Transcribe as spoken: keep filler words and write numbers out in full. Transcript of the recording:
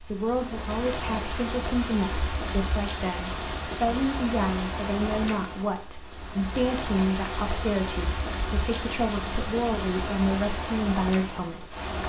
The world will always have simpletons enough, just like them, fighting and yelling, for they know not what, and fancying that posterity will take the trouble to put laurel wreaths on their rusty and battered helmet.